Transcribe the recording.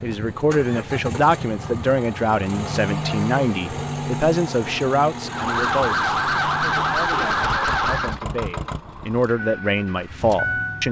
It is recorded in official documents that during a drought in 1790, the peasants of Sherouts and Ribot planted all the land to bathe, in order that rain might fall.